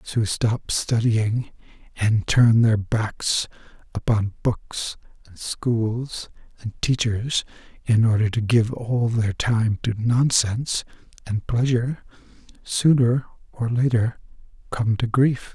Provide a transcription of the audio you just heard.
who stop studying and turn their backs upon books and schools and teachers in order to give all their time to nonsense and pleasure, sooner or later come to grief.